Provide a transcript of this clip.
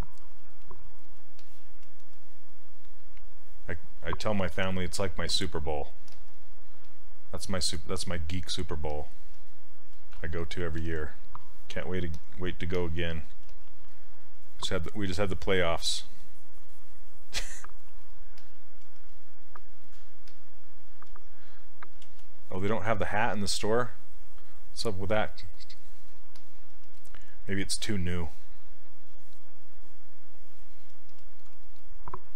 I tell my family it's like my Super Bowl. That's my geek Super Bowl. I go to every year. Can't wait to go again. We just had the playoffs. Oh, they don't have the hat in the store? What's up with that? Maybe it's too new.